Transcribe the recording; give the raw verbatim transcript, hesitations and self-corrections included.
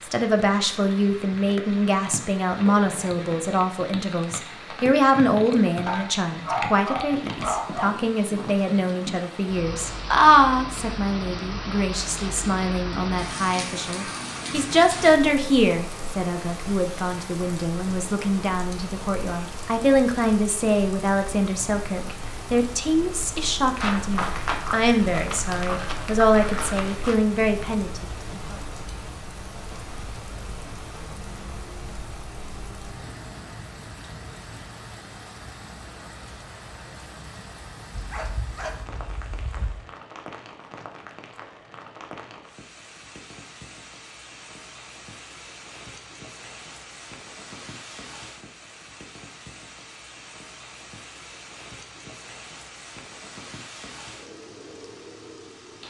Instead of a bashful youth and maiden gasping out monosyllables at awful intervals, here we have an old man and a child, quite at their ease, talking as if they had known each other for years. "Ah," said my lady, graciously smiling on that high official. "He's just under here," said Uggug, who had gone to the window and was looking down into the courtyard. I feel inclined to say, with Alexander Selkirk, "Their tints is shocking to me." "I am very sorry," was all I could say, feeling very penitent.